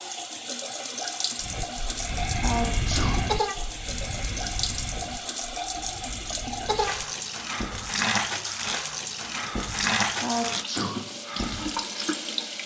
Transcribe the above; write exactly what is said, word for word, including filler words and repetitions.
Achoo. Achoo.